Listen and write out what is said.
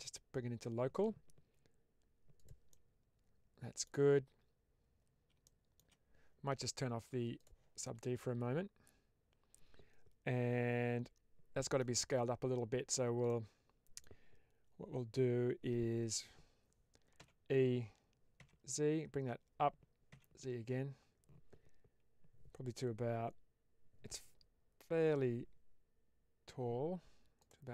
just to bring it into local. That's good. Might just turn off the sub-D for a moment. And that's got to be scaled up a little bit, so what we'll do is Z, bring that up, Z again, probably to about, it's fairly tall,